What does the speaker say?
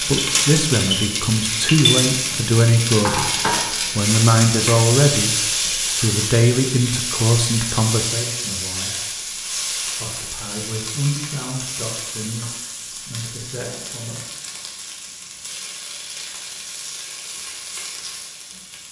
But this remedy comes too late to do any good when the mind is already, through the daily intercourse and conversation of life, occupied with unsound doctrines and forgetfulness.